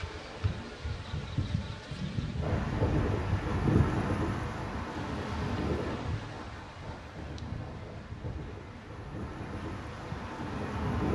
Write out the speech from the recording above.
(no speech)